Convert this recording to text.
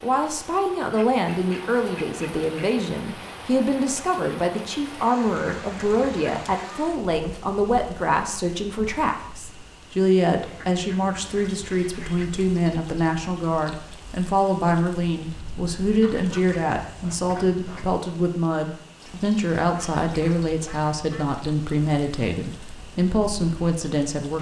While spying out the land in the early days of the invasion, he had been discovered by the chief armorer of Barodia at full length on the wet grass searching for tracks. Juliet, as she marched through the streets between two men of the National Guard and followed by Merlin, was hooted and jeered at, insulted, pelted with mud. The venture outside Déroulade's house had not been premeditated. Impulse and coincidence had worked